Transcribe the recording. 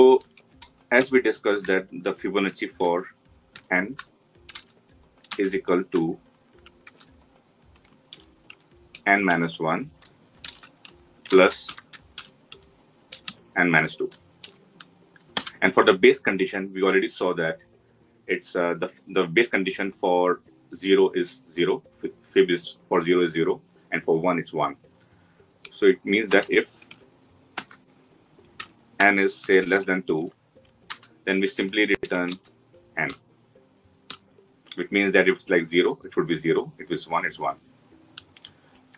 as we discussed that the Fibonacci for n is equal to n minus 1 plus n minus 2. And for the base condition, we already saw that it's the base condition for 0 is 0, fib is for 0 is 0, and for 1 it's 1. So it means that if n is say less than 2, then we simply return n. Which means that if it's like 0, it would be 0. If it's 1, it's 1.